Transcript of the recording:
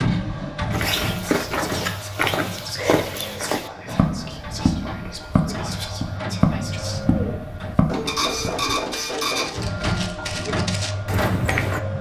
(no speech)